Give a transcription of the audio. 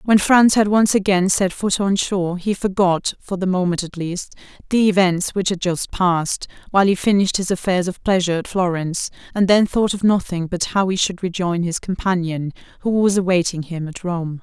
When Franz had once again set foot on shore, he forgot, for the moment at least, the events which had just passed, while he finished his affairs of pleasure at Florence, and then thought of nothing but how he should rejoin his companion, who was awaiting him at Rome.